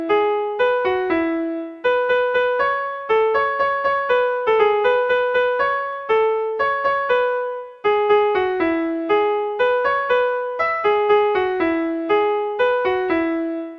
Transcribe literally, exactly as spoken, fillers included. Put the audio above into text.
(no speech)